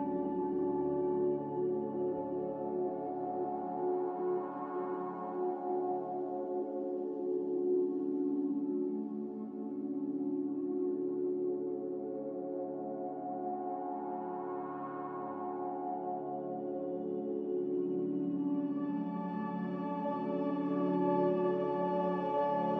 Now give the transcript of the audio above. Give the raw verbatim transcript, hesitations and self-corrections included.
(no speech)